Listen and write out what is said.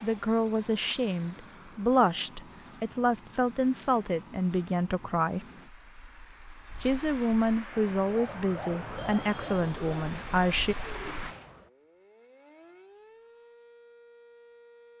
The girl was ashamed, blushed, at last felt insulted, and began to cry. She is a woman who is always busy, an excellent woman, I assure you.